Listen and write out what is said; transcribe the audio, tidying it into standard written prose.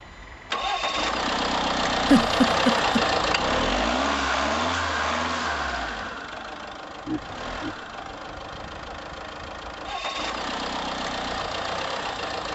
(no speech)